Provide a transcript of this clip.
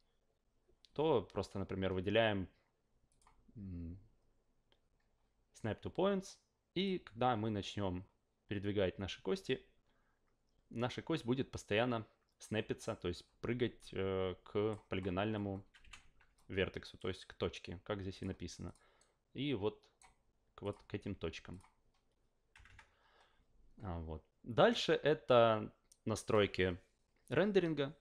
то просто, например, выделяем snap to points, и когда мы начнем передвигать наши кости, наша кость будет постоянно снэпиться, то есть прыгать к полигональному вертексу, то есть к точке, как здесь и написано. И вот к этим точкам. Вот. Дальше это настройки рендеринга.